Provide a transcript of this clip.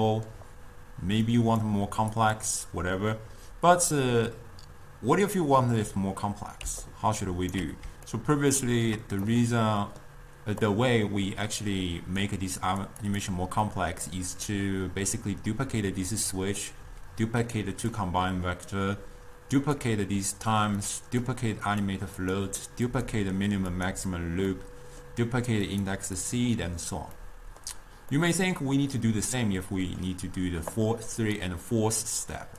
maybe you want more complex, whatever. But what if you want it more complex? How should we do? So previously, the way we actually make this animation more complex is to basically duplicate this switch, duplicate the 2 combine vector, duplicate these times, duplicate animator float, duplicate the minimum maximum loop, duplicate index seed, and so on. You may think we need to do the same if we need to do the 3rd and 4th step.